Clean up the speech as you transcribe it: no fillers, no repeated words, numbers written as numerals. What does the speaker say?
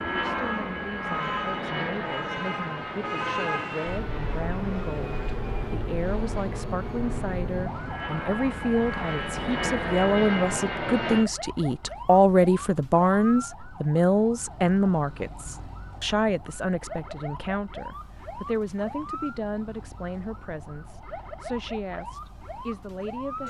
Stoneman leaves on the oaks and maples, making a goodly show of red and brown and gold. The air was like sparkling cider, and every field had its heaps of yellow and russet good things to eat, all ready for the barns, the mills, and the markets. Shy at this unexpected encounter, but there was nothing to be done but explain her presence, so she asked, "Is the lady of the